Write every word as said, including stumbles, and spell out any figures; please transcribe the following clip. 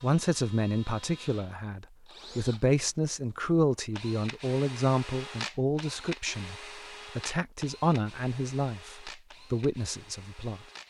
One set of men in particular had, with a baseness and cruelty beyond all example and all description, attacked his honour and his life, the witnesses of the plot.